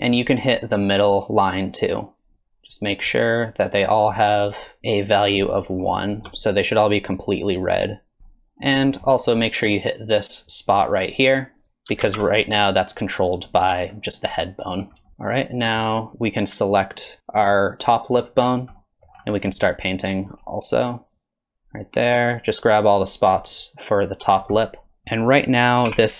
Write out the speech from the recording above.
And you can hit the middle line too. Just make sure that they all have a value of 1. So they should all be completely red. And also make sure you hit this spot right here, because right now that's controlled by just the head bone. All right, now we can select our top lip bone and we can start painting also. Right there, just grab all the spots for the top lip. And right now this